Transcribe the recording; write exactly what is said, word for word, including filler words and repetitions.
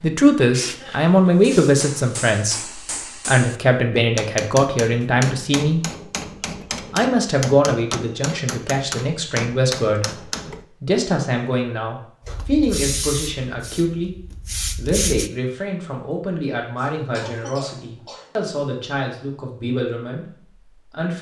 The truth is, I am on my way to visit some friends, and if Captain Benedek had got here in time to see me, I must have gone away to the junction to catch the next train westward. Just as I am going now, feeling his position acutely, Lively refrained from openly admiring her generosity. I saw the child's look of bewilderment and